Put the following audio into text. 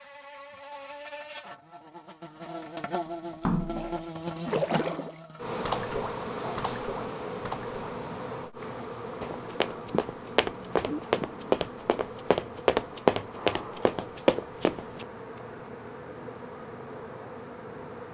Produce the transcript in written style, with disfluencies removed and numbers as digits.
(no speech)